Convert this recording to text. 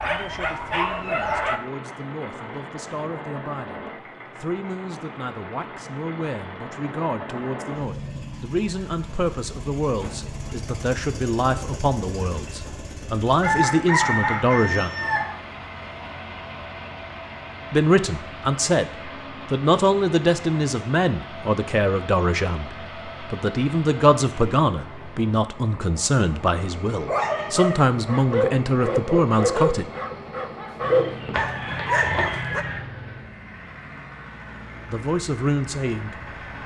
And there shall be 3 moons towards the north above the star of the abiding. 3 moons that neither wax nor wane, but regard towards the north. The reason and purpose of the worlds is that there should be life upon the worlds. And life is the instrument of Darajan. Been written and said that not only the destinies of men are the care of Darajan, but that even the gods of Pagana be not unconcerned by his will. Sometimes Mung entereth the poor man's cottage. The voice of Rune saying,